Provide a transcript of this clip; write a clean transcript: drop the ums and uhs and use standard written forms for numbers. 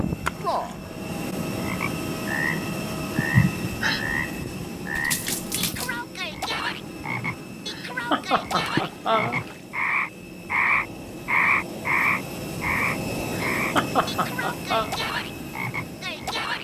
(no speech)